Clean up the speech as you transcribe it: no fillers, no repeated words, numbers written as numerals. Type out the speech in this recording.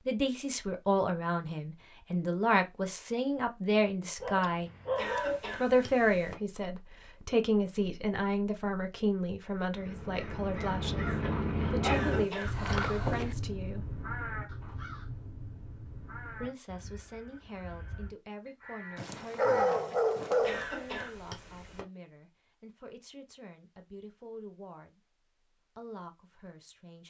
The daisies were all around him, and the lark was singing up there in the sky. "Brother Farrier," he said, taking a seat and eyeing the farmer keenly from under his light-colored lashes, "the True Believers have been good friends to you." The princess was sending heralds into every corner of her kingdom to declare the loss of the mirror, and for its return a beautiful reward. A lock of her strange